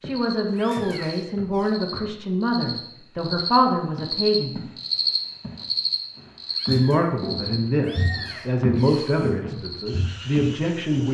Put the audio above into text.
She was of noble race and born of a Christian mother, though her father was a pagan. Remarkable that in this, as in most other instances, the objection